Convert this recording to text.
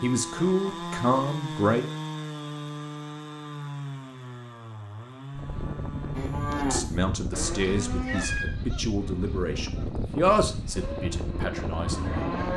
He was cool, calm, bright. Mounted the stairs with his habitual deliberation. "Yours," said the Bittern patronizingly.